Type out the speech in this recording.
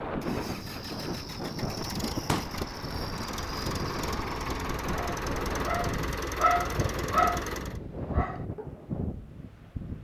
(no speech)